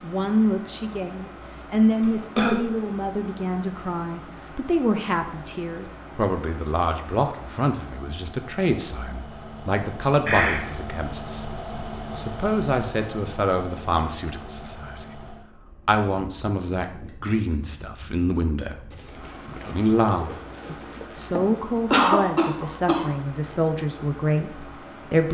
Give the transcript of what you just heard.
One look she gave, and then this pretty little mother began to cry, but they were happy tears. Probably the large block in front of me was just a trade sign, like the coloured bottles at a chemist's. Suppose I said to a fellow of the Pharmaceutical Society, I want some of that green stuff in the window. He'd laugh. So cold it was that the suffering of the soldiers were great.